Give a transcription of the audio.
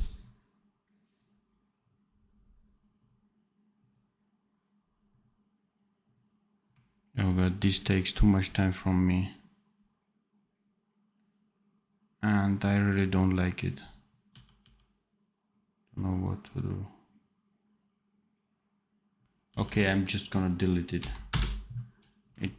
Oh, but this takes too much time from me. And I really don't like it. Don't know what to do. Okay, I'm just gonna delete it. It